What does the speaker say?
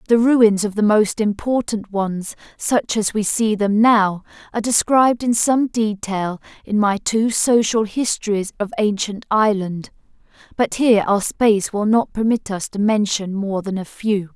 The ruins of the most important ones, such as we see them now, are described in some detail in my 2 social histories of ancient Ireland, but here our space will not permit us to mention more than a few.